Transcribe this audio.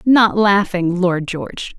Not laughing, Lord George.